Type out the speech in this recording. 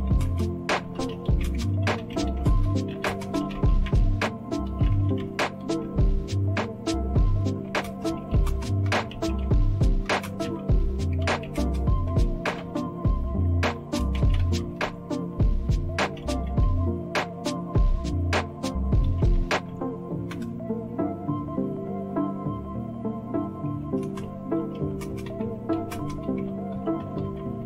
(no speech)